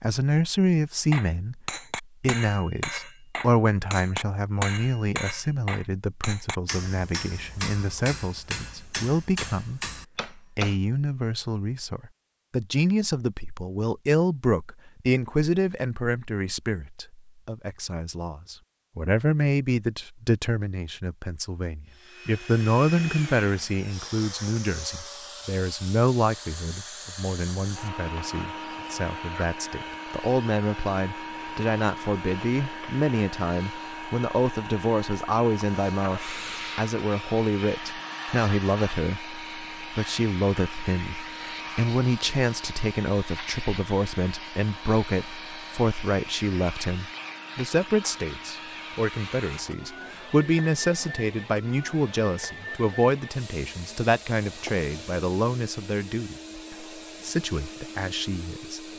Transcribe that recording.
as a nursery of seamen it now is, or when time shall have more nearly assimilated the principles of navigation in the several states, will become a universal resource. The genius of the people will ill brook the inquisitive and peremptory spirit of excise laws. Whatever may be the determination of Pennsylvania, if the Northern Confederacy includes New Jersey, there is no likelihood of more than one confederacy south of that state. The old man replied, "Did I not forbid thee, many a time, when the oath of divorce was always in thy mouth, as it were holy writ? Now he loveth her, but she loatheth him. And when he chanced to take an oath of triple divorcement, and broke it, forthright she left him." The separate states, or confederacies, would be necessitated by mutual jealousy to avoid the temptations to that kind of trade by the lowness of their duty. Situated as she is,